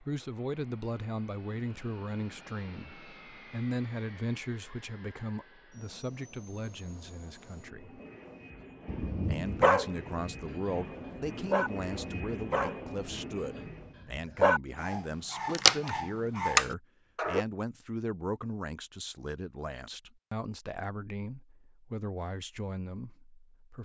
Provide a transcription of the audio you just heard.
Bruce avoided the bloodhound by wading through a running stream, and then had adventures which have become the subject of legends in his country. And passing across the world, they came at last to where the white cliffs stood, and coming behind them split them here and there, and went through their broken ranks to Slid at last. Mountains to Aberdeen, whither wives joined them,